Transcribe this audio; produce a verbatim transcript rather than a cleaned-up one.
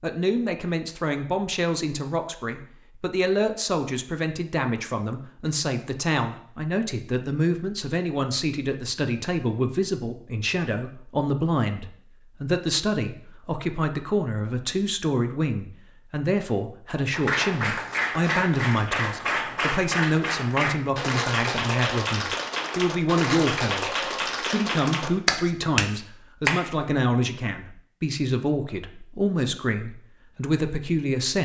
At noon they commenced throwing bombshells into Roxbury, but the alert soldiers prevented damage from them and saved the town. I noted that the movements of anyone seated at the study table were visible, in shadow, on the blind, and that the study occupied the corner of a two-storied wing, and therefore had a short chimney. I abandoned my task, replacing notes and writing block in the bag that I had with me. It will be one of your fellows. Should he come, hoot three times, as much like an owl as you can. Species of orchid, almost green, and with a peculiar scent.